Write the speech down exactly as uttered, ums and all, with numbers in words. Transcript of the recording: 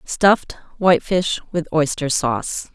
Stuffed whitefish with oyster sauce.